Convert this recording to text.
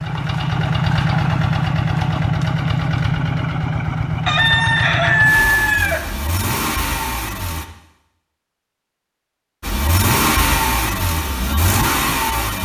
(no speech)